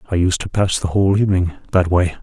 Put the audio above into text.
I used to pass the whole evening that way.